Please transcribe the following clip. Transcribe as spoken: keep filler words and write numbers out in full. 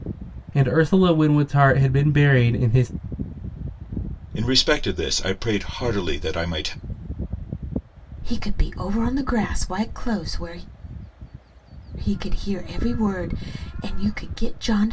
And Ursula Winwood's heart had been buried in his... In respect of this, I prayed heartily that I might... He could be over on the grass right close where he, he could hear every word, and you could get John